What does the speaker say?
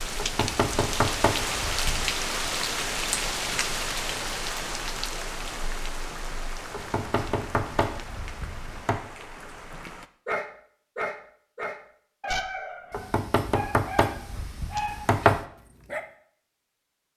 (no speech)